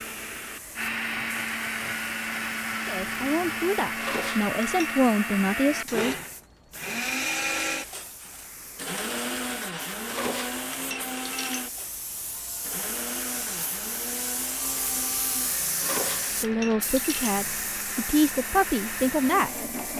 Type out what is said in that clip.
Okay, I won't do that. No, I said won't, do not use spray. The little kitty cat. He teased the puppy. Think of that.